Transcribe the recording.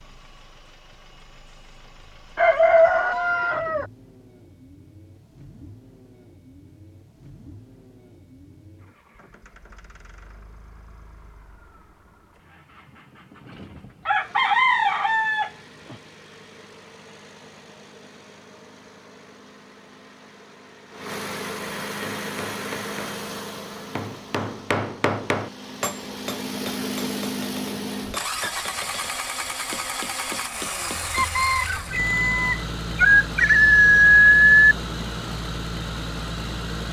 (no speech)